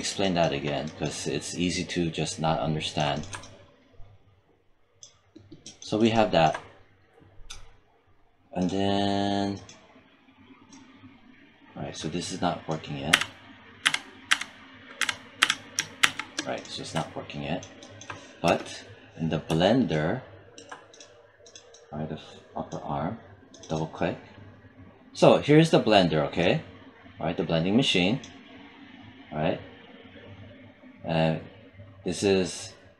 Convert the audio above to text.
explain that again, because it's easy to just not understand. So we have that, and then alright, so this is not working yet. Right, so it's not working yet, but in the blender, alright, the upper arm, double click. So here's the blender, okay? Alright, the blending machine. Alright, this is